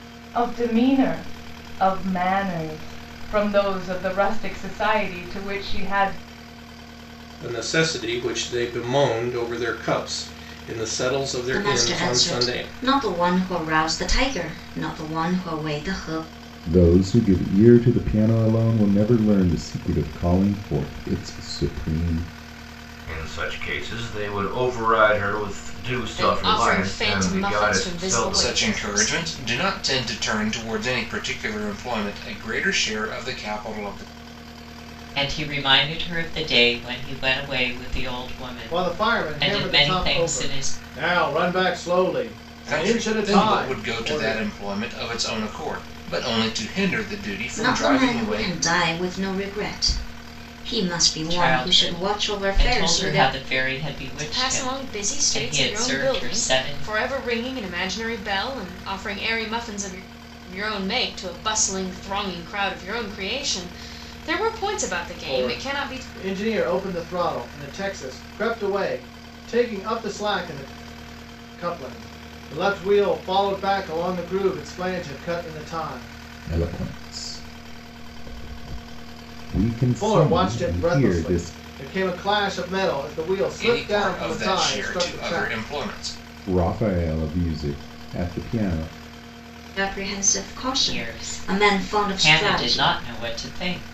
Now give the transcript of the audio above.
of demeanor, of manners, from those of the rustic society to which she had the necessity which they bemoaned over their cups in the settles of their inns on Sunday. Not the one who aroused the tiger, not the one who awayed the hook. Those who give ear to the piano alone will never learn the secret of calling forth its supreme. In such cases, they would override her with due self-reliance and be guided stealthily. Such encouragement do not tend to turn towards any particular employment a greater share of the capital of the... And he reminded her of the day when he went away with the old woman, while the fireman and did many things in his... Now, run back slowly, an inch at a time. Would go to that employment of its own accord, but only to hinder the duty from driving away. And die with no regret. He must be one who should watch over affairs. Told her how the fairy had bewitched him, along busy streets and he had served her 7, forever ringing an imaginary bell and offering airy muffins of your own make to a bustling, thronging crowd of your own creation. There were points about the game. It cannot be... The engineer opened the throttle, and the Texas crept away, taking up the slack in the coupling. The left wheel followed back along the groove its flange had cut in the time. Eloquence. We can Fuller watched it breathlessly. There came a clash of metal as the wheel slipped down from the tie and struck the track. Raphael of music at the piano. Apprehensive caution. A man fond of strategy. Hannah did not know what to think.